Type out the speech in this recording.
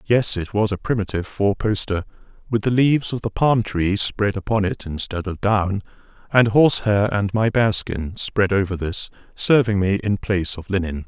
Yes, it was a primitive 4-poster, with the leaves of the palm tree spread upon it instead of down, and horsehair and my bearskin spread over this, serving me in place of linen.